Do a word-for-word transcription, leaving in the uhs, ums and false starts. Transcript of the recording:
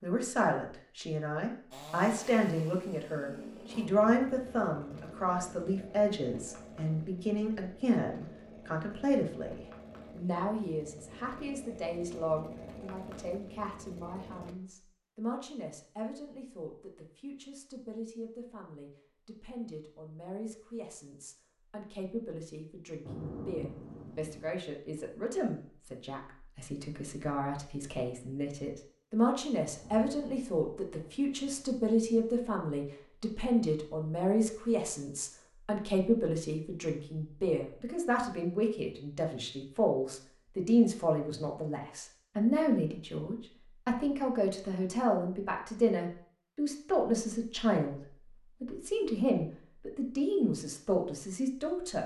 We were silent, she and I, I standing looking at her, she drawing the thumb across the leaf edges and beginning again, contemplatively. Now he is as happy as the day's long, like a tame cat in my hands. The Marchioness evidently thought that the future stability of the family depended on Mary's quiescence and capability for drinking beer. Mister Groschut is at Rudham, said Jack, as he took a cigar out of his case and lit it. The Marchioness evidently thought that the future stability of the family depended on Mary's quiescence and capability for drinking beer, because that had been wicked and devilishly false. The Dean's folly was not the less. And now, Lady George, I think I'll go to the hotel and be back to dinner. He was thoughtless as a child, but it seemed to him that the Dean was as thoughtless as his daughter.